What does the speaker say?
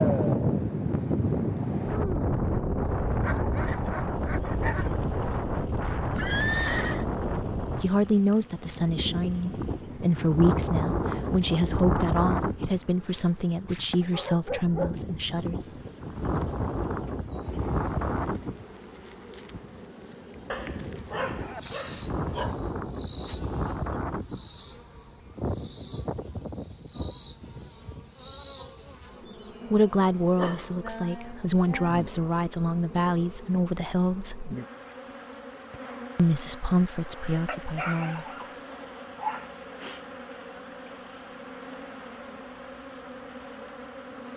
He hardly knows that the sun is shining, and for weeks now, when she has hoped at all, it has been for something at which she herself trembles and shudders. What a glad world this looks like as one drives or rides along the valleys and over the hills. Mrs. Pomfret's preoccupied mind.